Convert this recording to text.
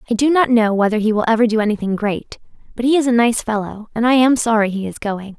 I do not know whether he will ever do anything great, but he is a nice fellow, and I am sorry he is going.